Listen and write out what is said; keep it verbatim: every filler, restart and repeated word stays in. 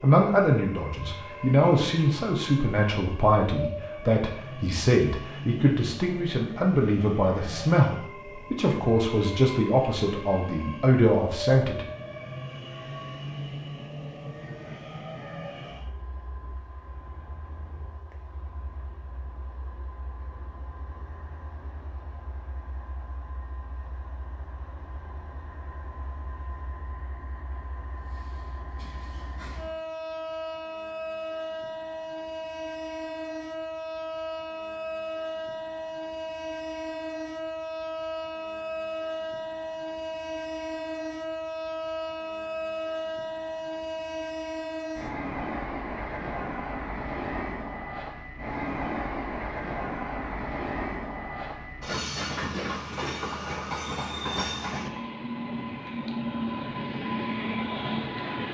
Among other new dodges, he now assumed so supernatural a piety that, he said, he could distinguish an unbeliever by the smell, which of course was just the opposite of the odour of sanctity.